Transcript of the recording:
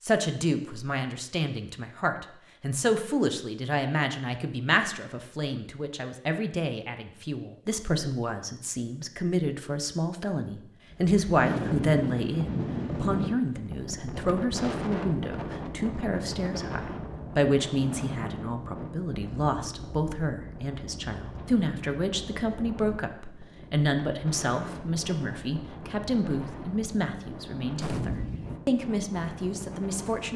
Such a dupe was my understanding to my heart, and so foolishly did I imagine I could be master of a flame to which I was every day adding fuel. This person was, it seems, committed for a small felony, and his wife, who then lay in, upon hearing the news, had thrown herself from a window 2 pair of stairs high, by which means he had in all probability lost both her and his child. Soon after which the company broke up, and none but himself, Mr. Murphy, Captain Booth, and Miss Matthews remained together. I think, Miss Matthews, that the misfortune